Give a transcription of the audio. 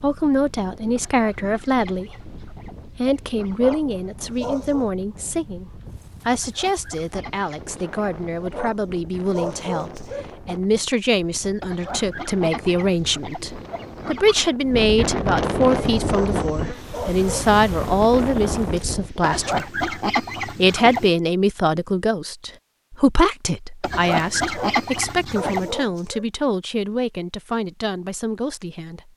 Malcolm no doubt in his character of Ladley, and came reeling in at 3 in the morning, singing. I suggested that Alex, the gardener, would probably be willing to help, and Mr. Jameson undertook to make the arrangement. The bridge had been made about 4 feet from the floor, and inside were all the missing bits of plaster. It had been a methodical ghost. "Who packed it?" I asked, expecting from her tone to be told she had wakened to find it done by some ghostly hand.